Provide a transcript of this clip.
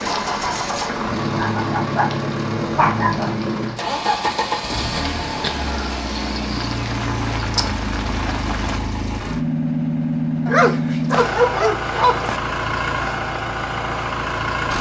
(no speech)